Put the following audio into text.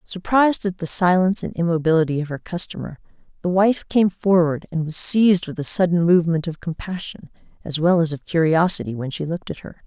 Surprised at the silence and immobility of her customer, the wife came forward and was seized with a sudden movement of compassion, as well as of curiosity when she looked at her.